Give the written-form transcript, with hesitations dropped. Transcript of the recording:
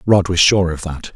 Rod was sure of that.